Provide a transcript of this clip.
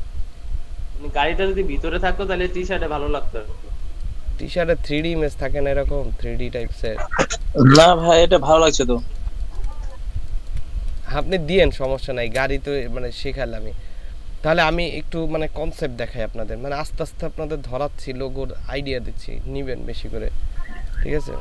গাড়িটা যদি ভিতরে থাকতো তাহলে টি-শার্টে ভালো লাগতো। টি-শার্টে 3D ইমেজ থাকে না এরকম 3D টাইপসের? না ভাই এটা ভালো লাগছে তো। আপনি দিয়েন সমস্যা নাই, গাড়ি তো মানে শেখালামই। তাহলে আমি একটু মানে কনসেপ্ট দেখাই আপনাদের, মানে আস্তে আস্তে আপনাদের ধরাচ্ছি, লোগোর আইডিয়া দিচ্ছি, নিবেন বেশি করে, ঠিক আছে?